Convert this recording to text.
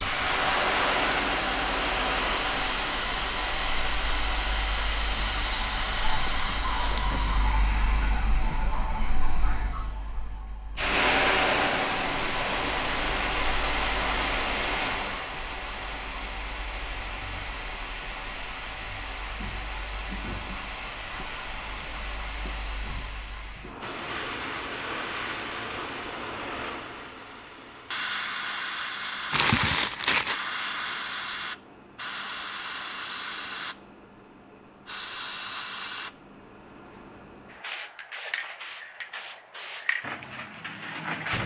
(no speech)